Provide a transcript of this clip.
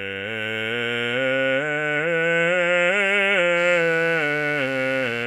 (no speech)